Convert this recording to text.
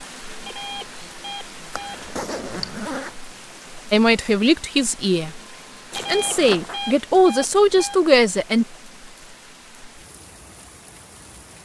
I might have licked his ear. And say, get all the soldiers together and